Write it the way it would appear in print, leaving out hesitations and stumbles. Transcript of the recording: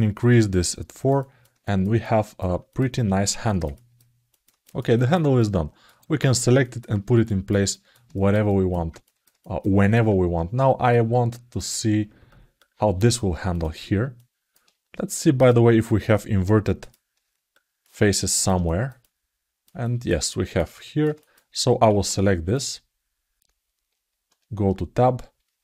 increase this at 4, and we have a pretty nice handle. Okay, the handle is done. We can select it and put it in place whatever we want, whenever we want. Now I want to see how this will handle here. Let's see, by the way, if we have inverted faces somewhere. And yes, we have here. So I will select this, go to tab,